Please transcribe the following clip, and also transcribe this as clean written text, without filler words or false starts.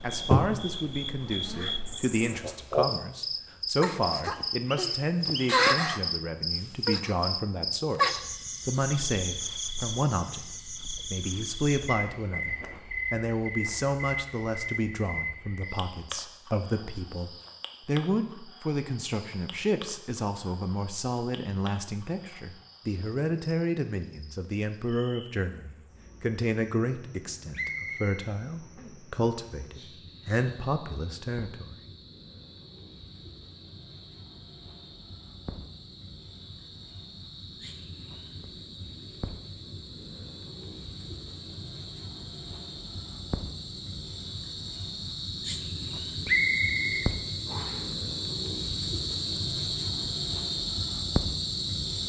As far as this would be conducive to the interest of commerce, so far it must tend to the extension of the revenue to be drawn from that source. The money saved from one object may be usefully applied to another, and there will be so much the less to be drawn from the pockets of the people. Their wood for the construction of ships is also of a more solid and lasting texture. The hereditary dominions of the Emperor of Germany contain a great extent of fertile, cultivated, and populous territory.